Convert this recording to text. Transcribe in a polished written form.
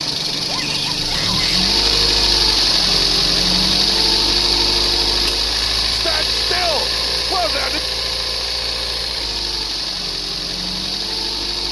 Stand still! Well done!